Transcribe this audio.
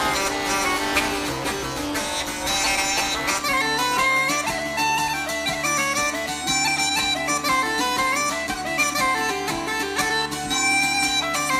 (no speech)